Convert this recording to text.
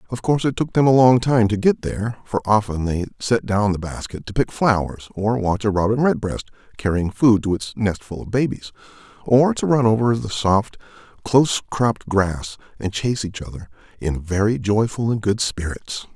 Of course, it took them a long time to get there, for often they set down the basket to pick flowers or watch a robin redbreast carrying food to its nest full of babies, or to run over the soft, close-cropped grass and chase each other in very joyful and good spirits.